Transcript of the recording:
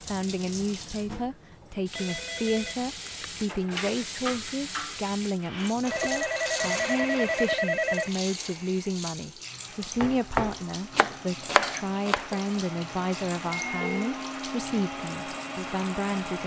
founding a newspaper, taking a theatre, keeping racehorses, gambling at Monaco, are highly efficient as modes of losing money. The senior partner, the tried friend and advisor of our family, received me, as Van Brandt is